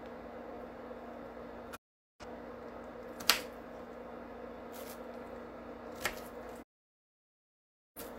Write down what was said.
(no speech)